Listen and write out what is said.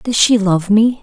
Does she love me?